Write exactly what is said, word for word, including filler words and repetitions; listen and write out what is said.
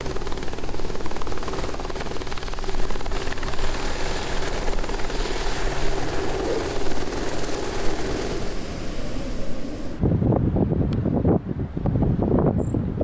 (no speech)